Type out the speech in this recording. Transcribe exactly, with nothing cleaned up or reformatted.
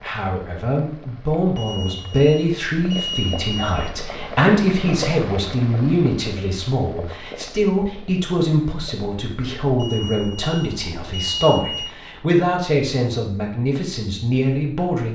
However, Bon-Bon was barely three feet in height, and if his head was diminutively small, still it was impossible to behold the rotundity of his stomach without a sense of magnificence nearly bordering